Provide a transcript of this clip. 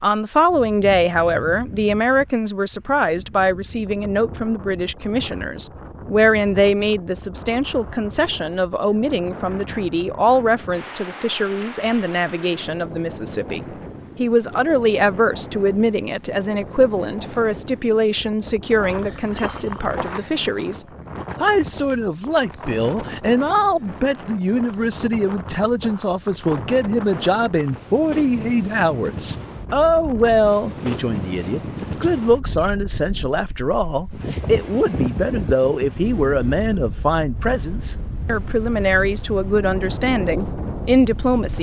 On the following day, however, the Americans were surprised by receiving a note from the British commissioners, wherein they made the substantial concession of omitting from the treaty all reference to the fisheries and the navigation of the Mississippi. He was utterly averse to admitting it as an equivalent for a stipulation securing the contested part of the fisheries. I sort of like Bill, and I'll bet the University of Intelligence office will get him a job in 48 hours. Oh, well, rejoins the idiot, good looks aren't essential after all. It would be better, though, if he were a man of fine presence. Preliminaries to a good understanding. In diplomacy,